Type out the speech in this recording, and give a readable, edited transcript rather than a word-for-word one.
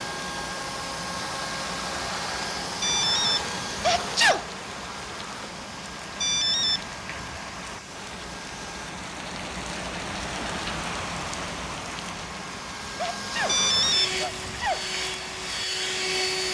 (no speech)